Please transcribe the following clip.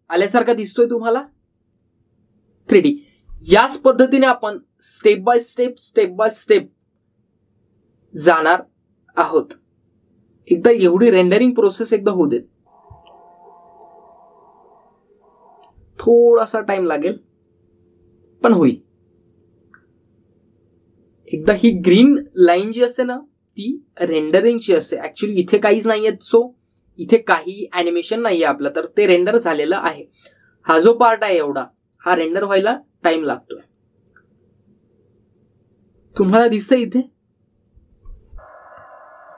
आल्यासारखा दिसतोय तुम्हाला 3D. याच पद्धतीने आपण स्टेप बाय स्टेप जाणार आहोत. एकदा एवढी रेंडरिंग प्रोसेस एकदा होऊ देत. थोडासा टाइम लागेल पण होईल. एकदा ही ग्रीन लाईन जी असते ना ती रेंडरिंगची असते. ऍक्च्युली इथे काहीच नाहीये, सो इथे काही ॲनिमेशन नाहीये आपलं, तर ते रेंडर झालेलं आहे. हा जो पार्ट आहे एवढा हा रेंडर व्हायला टाइम लागतोय. तुम्हाला दिसतंय इथे